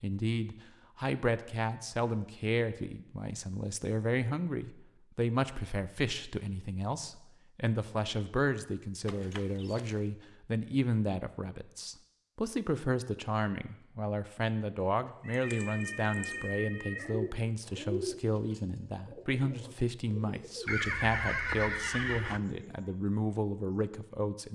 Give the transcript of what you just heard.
Indeed, high-bred cats seldom care to eat mice unless they are very hungry. They much prefer fish to anything else, and the flesh of birds they consider a greater luxury than even that of rabbits. Pussy prefers the charming, while our friend the dog merely runs down his prey and takes little pains to show skill even in that. 350 mice, which a cat had killed single-handed at the removal of a rick of oats in